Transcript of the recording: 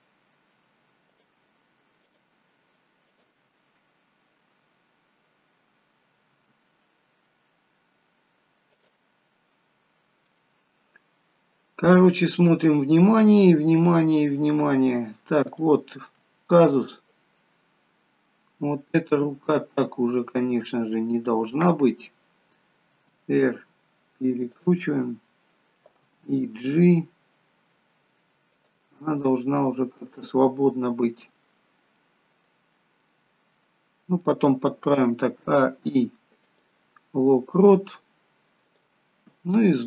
Короче, смотрим внимание, внимание, внимание. Так, вот казус. Вот эта рука так уже, конечно же, не должна быть. R перекручиваем. И G. Она должна уже как-то свободно быть. Ну, потом подправим так. А, И. Локрот. Ну и